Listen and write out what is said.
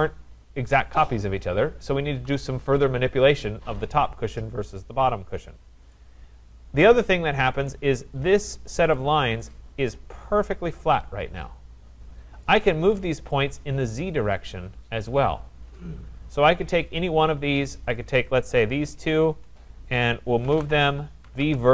aren't exact copies of each other, so we need to do some further manipulation of the top cushion versus the bottom cushion. The other thing that happens is this set of lines is perfectly flat right now. I can move these points in the z direction as well. So I could take any one of these. I could take, let's say, these two, and we'll move them v vertically.